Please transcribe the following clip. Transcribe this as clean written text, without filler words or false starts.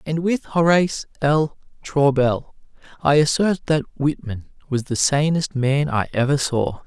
And with Horace L. Traubel, I assert that Whitman was the sanest man I ever saw.